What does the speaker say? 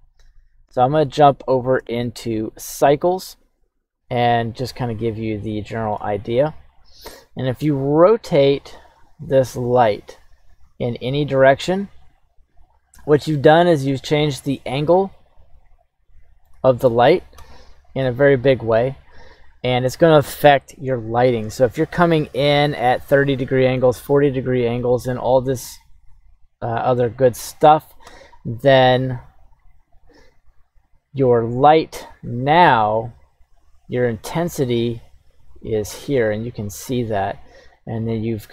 So I'm going to jump over into cycles and just kind of give you the general idea. And if you rotate this light in any direction, what you've done is you've changed the angle of the light in a very big way, and it's going to affect your lighting. So if you're coming in at 30-degree angles, 40-degree angles, and all this other good stuff, then your light now, your intensity is here, and you can see that. And then you've